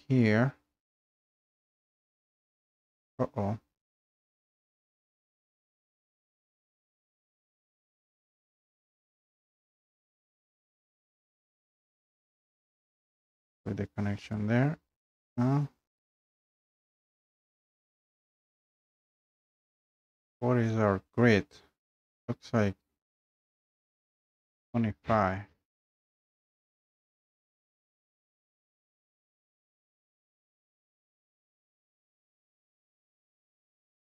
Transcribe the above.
here. Uh-oh. With the connection there. What is our grid? Looks like 25.